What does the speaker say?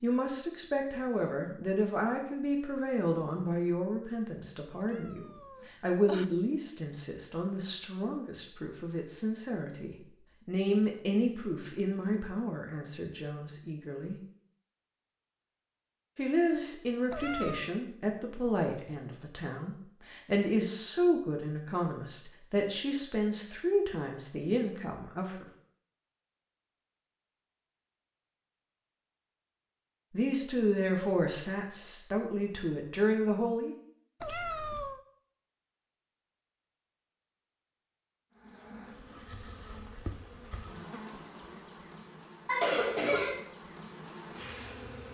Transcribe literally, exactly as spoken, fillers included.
You must expect, however, that if I can be prevailed on by your repentance to pardon you, I will at least insist on the strongest proof of its sincerity." "Name any proof in my power," answered Jones eagerly. "He lives in reputation at the polite end of the town, and is so good an economist that she spends three times the income of her These two, therefore, sat stoutly to it during the whole evening.